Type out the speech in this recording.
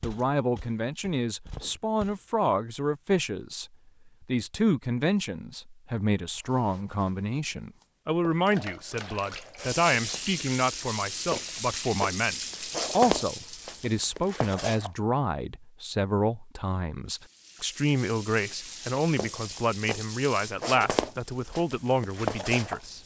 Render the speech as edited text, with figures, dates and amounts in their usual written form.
The rival convention is spawn of frogs or of fishes. These two conventions have made a strong combination. "I will remind you," said Blood, "that I am speaking not for myself, but for my men." Also, it is spoken of as dried several times. Extreme ill grace, and only because Blood made him realize at last that to withhold it longer would be dangerous.